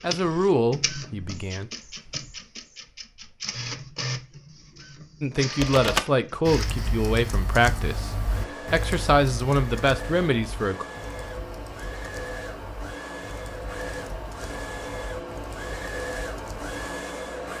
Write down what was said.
As a rule, he began. Didn't think you'd let a slight cold keep you away from practice. Exercise is one of the best remedies for a cold.